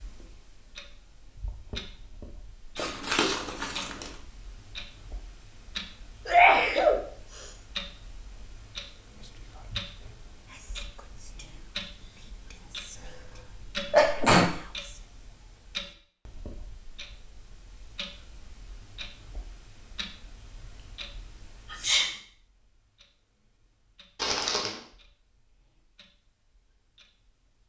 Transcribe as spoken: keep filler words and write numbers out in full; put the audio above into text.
(no speech)